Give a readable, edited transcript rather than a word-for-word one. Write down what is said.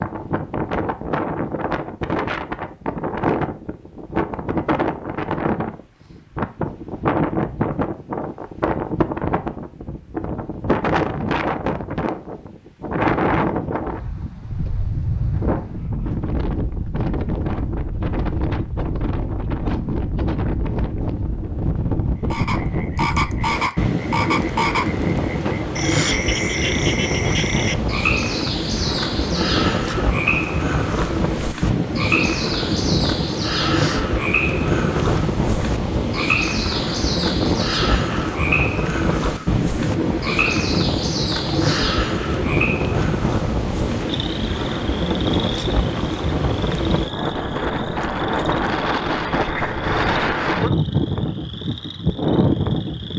(no speech)